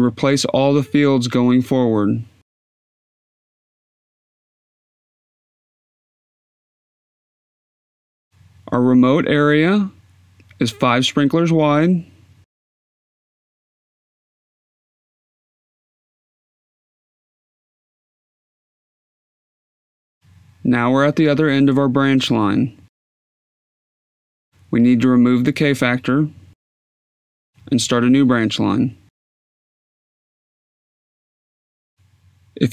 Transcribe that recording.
Replace all the fields going forward. Our remote area is 5 sprinklers wide. Now we're at the other end of our branch line. We need to remove the K-factor and start a new branch line.